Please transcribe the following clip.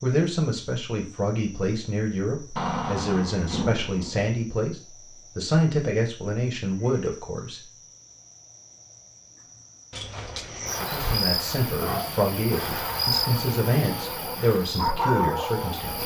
Were there some especially froggy place near Europe, as there is an especially sandy place? The scientific explanation would, of course, from that center of froggy, instances of ants, there are some peculiar circumstances.